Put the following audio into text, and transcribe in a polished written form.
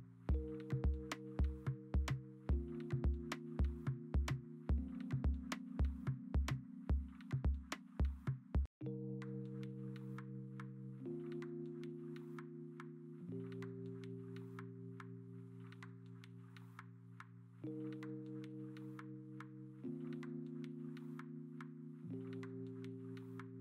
(no speech)